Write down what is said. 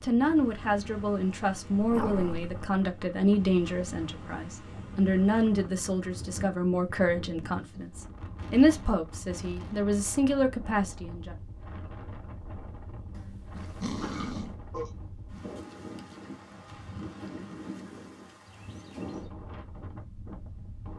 To none would Hasdrubal entrust more willingly the conduct of any dangerous enterprise. Under none did the soldiers discover more courage and confidence. In this pope, says he, there was a singular capacity in judgment.